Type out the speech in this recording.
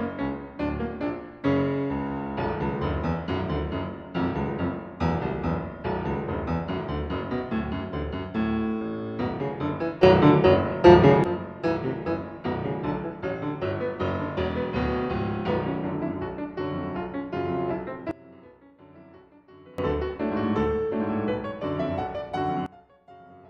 (no speech)